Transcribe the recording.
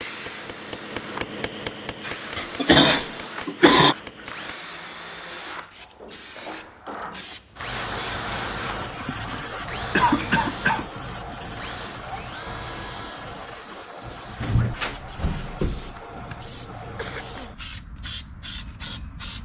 (no speech)